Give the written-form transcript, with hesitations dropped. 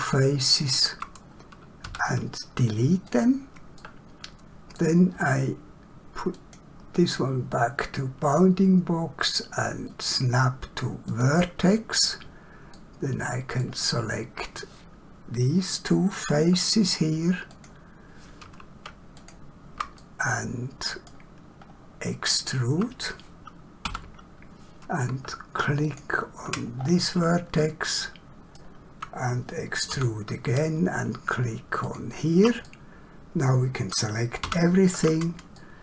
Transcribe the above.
faces and delete them. Then I put this one back to bounding box and snap to vertex. Then I can select these two faces here and extrude and click on this vertex and extrude again and click on here. Now we can select everything